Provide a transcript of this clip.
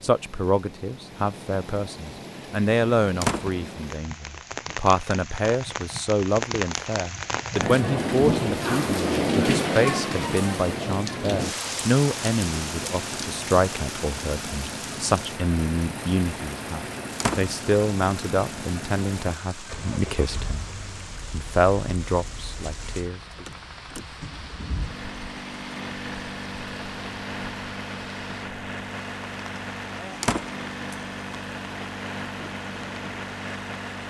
Such prerogatives have fair persons, and they alone are free from danger. Parthenopaeus was so lovely and fair, that when he fought in the Plebeian, if his face had been by chance bare, no enemy would offer to strike at or hurt him. Such immunities had. They still mounted up, intending to have kissed him, and fell in drops like tears.